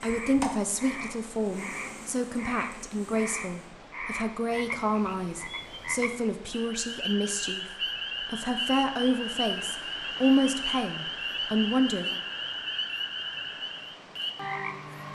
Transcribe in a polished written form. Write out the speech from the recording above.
I would think of her sweet little form, so compact and graceful, of her grey, calm eyes, so full of purity and mischief, of her fair oval face, almost pale, and wondered